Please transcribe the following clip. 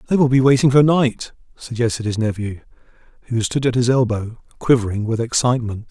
"They will be waiting for night," suggested his nephew, who stood at his elbow, quivering with excitement.